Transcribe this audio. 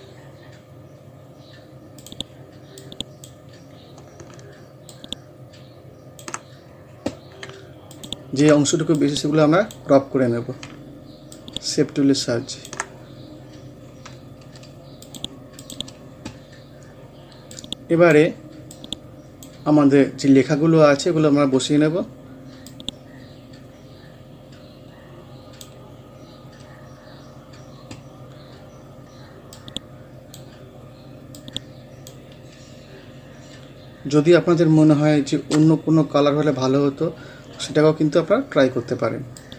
যে অংশটুকু বেশি সেগুলো আমরা ক্রপ করে নেব শেপ টুলের সাহায্যে। এবারে আমাদের যে লেখাগুলো আছে এগুলো আমরা বসিয়ে নেব। যদি আপনাদের মনে হয় যে অন্য কোনো কালার হলে ভালো হতো সেটাও কিন্তু আপনারা ট্রাই করতে পারেন।